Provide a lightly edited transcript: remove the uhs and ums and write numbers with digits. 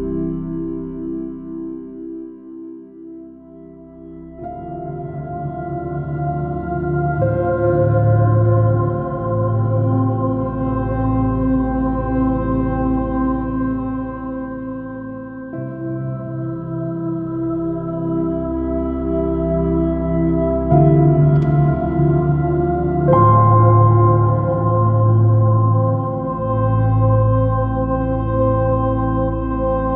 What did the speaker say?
(no speech)